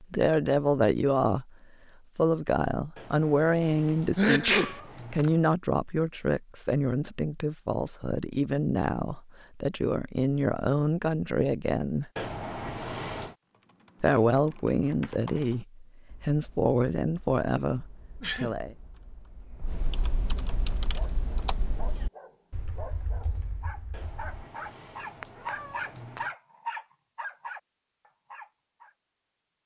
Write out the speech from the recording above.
Daredevil that you are, full of guile, unwearying in deceit, can you not drop your tricks and your instinctive falsehood even now that you are in your own country again? Farewell, Queen, said he, henceforward and forever, till a...